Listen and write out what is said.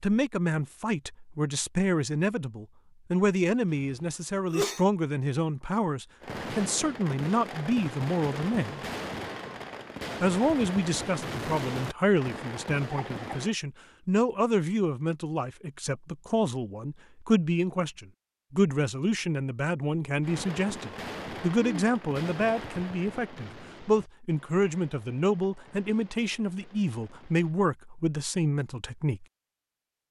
to make a man fight where despair is inevitable, and where the enemy is necessarily stronger than his own powers, can certainly not be the moral demand. As long as we discuss the problem entirely from the standpoint of the physician, no other view of mental life, except the causal one, could be in question. Good resolution and the bad one can be suggested. The good example and the bad can be effective. Both encouragement of the noble and imitation of the evil may work with the same mental technique.